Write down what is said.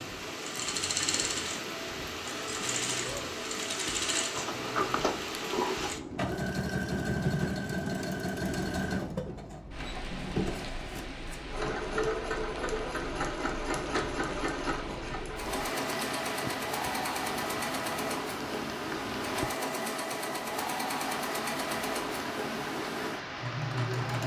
(no speech)